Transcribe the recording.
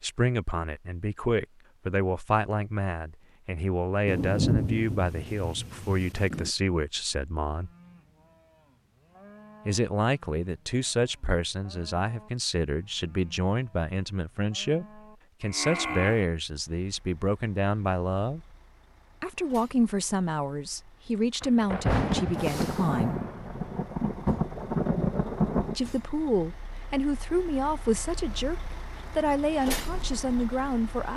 Spring upon it, and be quick, for they will fight like mad, and he will lay a dozen of you by the heels before you take the Sea Witch," said Maud. "Is it likely that two such persons as I have considered should be joined by intimate friendship? Can such barriers as these be broken down by love?" After walking for some hours, he reached a mountain which he began to climb. "Of the pool, and who threw me off with such a jerk that I lay unconscious on the ground for